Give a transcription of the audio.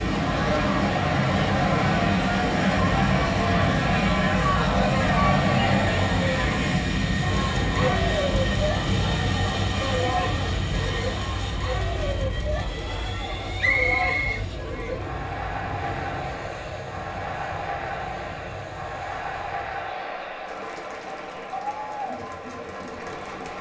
(no speech)